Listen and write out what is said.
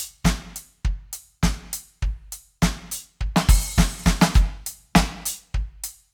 (no speech)